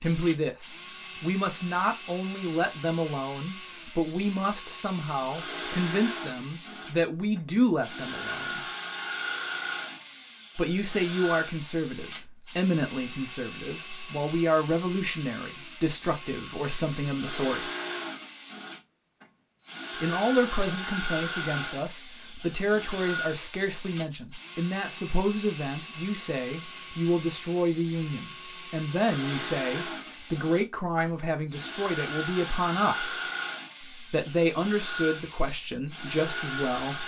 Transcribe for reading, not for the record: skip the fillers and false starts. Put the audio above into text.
Simply this: we must not only let them alone, but we must somehow convince them that we do let them alone. But you say you are conservative, eminently conservative, while we are revolutionary, destructive, or something of the sort. In all their present complaints against us, the territories are scarcely mentioned. In that supposed event, you say you will destroy the Union. And then you say the great crime of having destroyed it will be upon us. That they understood the question just as well